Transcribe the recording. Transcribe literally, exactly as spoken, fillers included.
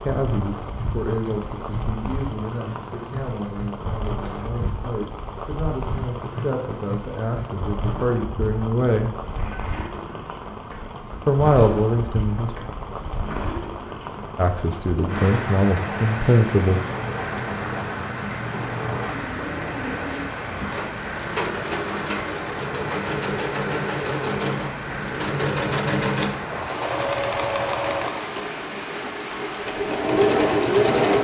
casos por erro positivo, né? Pequeno, could not attain success without the axis of the party clearing the way. For miles, Livingston has access through the points and almost impenetrable.